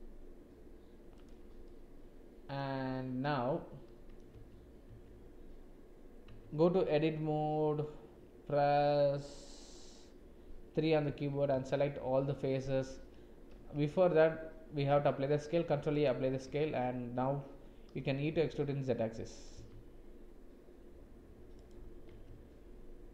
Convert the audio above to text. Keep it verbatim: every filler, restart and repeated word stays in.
And now go to edit mode, press three on the keyboard and select all the faces. Before that we have to apply the scale. Control E, apply the scale, and now you can E to extrude in Z axis.